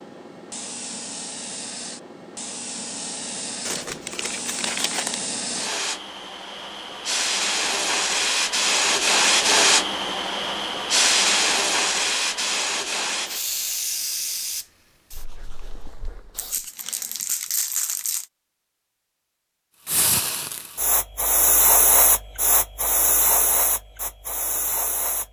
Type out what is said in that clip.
(no speech)